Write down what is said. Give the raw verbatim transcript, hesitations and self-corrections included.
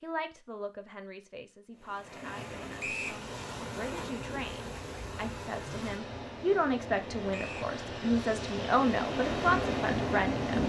He liked the look of Henry's face as he paused to ask him, "Where did you train?" I says to him, "You don't expect to win, of course." And he says to me, "Oh no, but it's lots of fun to run, you know."